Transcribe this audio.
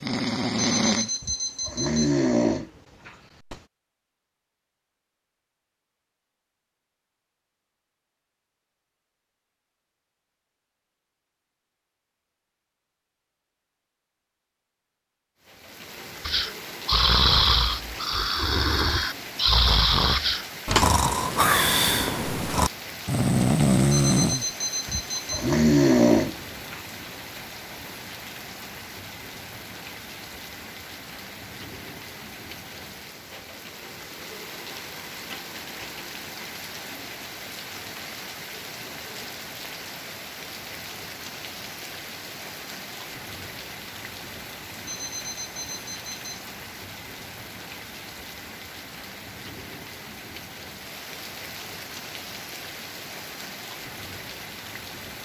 (no speech)